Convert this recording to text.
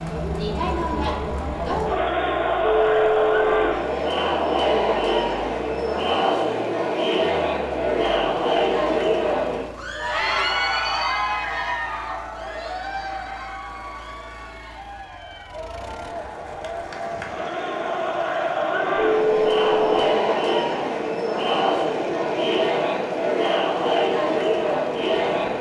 (no speech)